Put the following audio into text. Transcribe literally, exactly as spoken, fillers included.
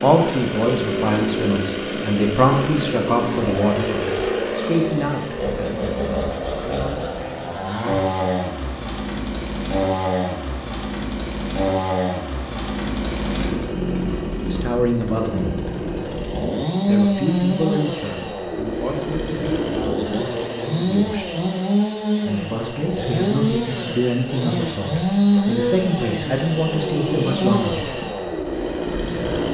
All three boys were private swimmers, and they promptly struck off for the water. Straighten out, Edward said. It was towering above them. There were few people inside, and the boys looked a bit lost in the ocean. In the first place, we had no business to do anything of the sort. In the second place, I didn't want to stay here much longer.